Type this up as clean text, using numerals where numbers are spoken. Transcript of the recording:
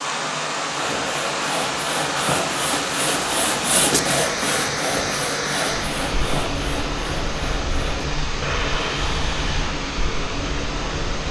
(no speech)